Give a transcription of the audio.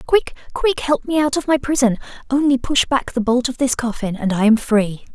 Quick, quick, help me out of my prison. Only push back the bolt of this coffin and I am free.